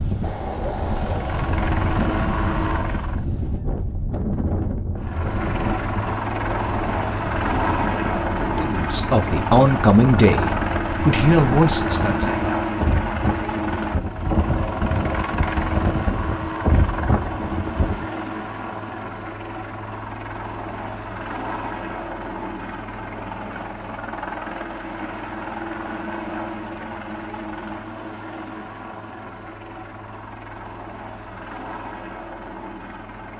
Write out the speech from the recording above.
Of the oncoming day could hear voices that said,